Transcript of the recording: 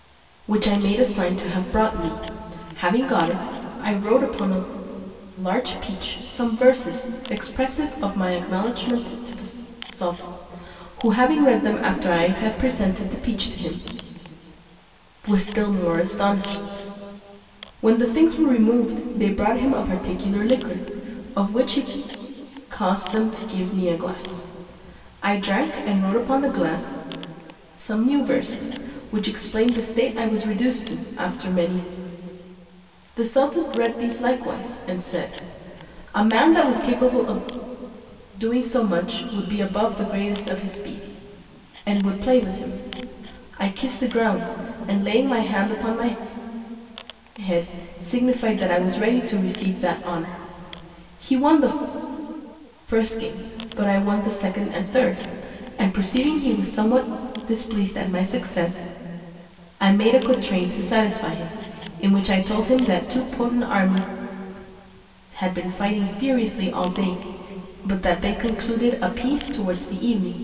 which I made a sign to have brought me. Having got it, I wrote upon a large peach some verses expressive of my acknowledgment to the Sultan, who, having read them after I had presented the peach to him, was still more astonished. When the things were removed, they brought him a particular liquor, of which he caused them to give me a glass. I drank, and wrote upon the glass some new verses, which explained the state I was reduced to after many. The Sultan read these likewise, and said, "A man that was capable of doing so much would be above the greatest of his species, and would play with him." I kissed the ground, and laying my hand upon my head, signified that I was ready to receive that honor. He won the first game, but I won the second and third, and perceiving he was somewhat displeased at my success, I made a quatrain to satisfy him, in which I told him that 2 potent armies had been fighting furiously all day, but that they concluded a peace towards the evening,